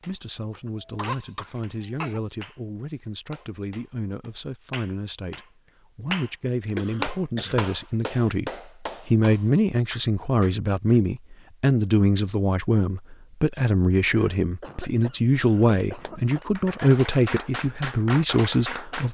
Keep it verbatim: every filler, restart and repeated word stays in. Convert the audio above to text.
Mister Sultan was delighted to find his young relative already constructively the owner of so fine an estate, one which gave him an important status in the county. He made many anxious inquiries about Mimi and the doings of the White Worm, but Adam reassured him in its usual way, and you could not overtake it if you had the resources of